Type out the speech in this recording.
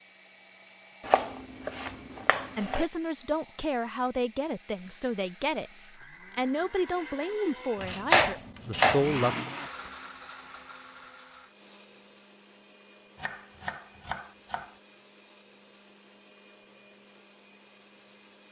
And prisoners don't care how they get a thing, so they get it. And nobody don't blame them for it either. The soul luck.